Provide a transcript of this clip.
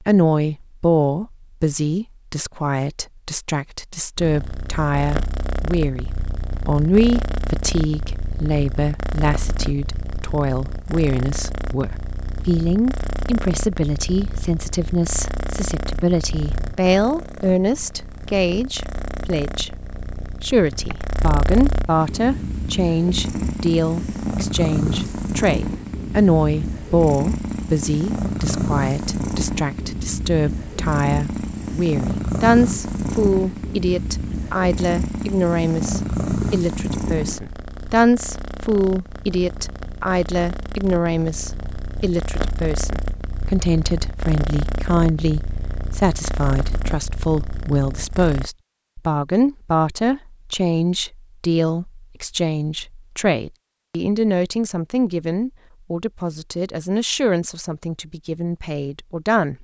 annoy, bore, busy, disquiet, distract, disturb, tire, weary, ennui, fatigue, labor, lassitude, toil, weariness, work. Feeling, impressibility, sensitiveness, susceptibility. Bail, earnest, gauge, pledge. Surety, bargain, barter, change, deal, exchange, trade. Annoy, bore, busy, disquiet, distract, disturb, tire, weary. Dunce, fool, idiot, idler, ignoramus, illiterate person. Dunce, fool, idiot, idler, ignoramus, illiterate person. Contented, friendly, kindly, satisfied, trustful, well-disposed. Bargain, barter, change, deal, exchange, trade. In denoting something given or deposited as an assurance of something to be given, paid, or done.